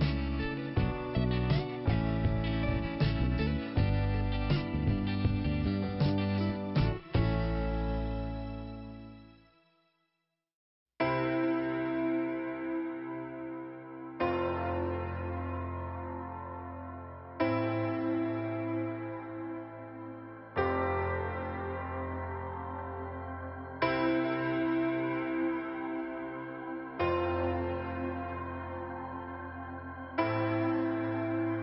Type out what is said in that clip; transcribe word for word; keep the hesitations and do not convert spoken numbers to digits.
(no speech)